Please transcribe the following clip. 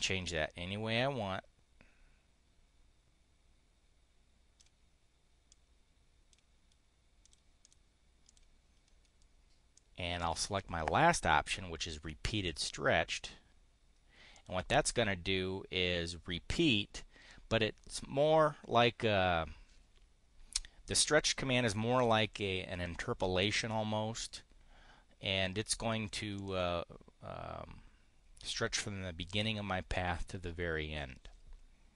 change that any way I want. And I'll select my last option, which is repeated stretched. And what that's going to do is repeat, but it's more like the stretch command is more like an interpolation almost, and it's going to stretch from the beginning of my path to the very end.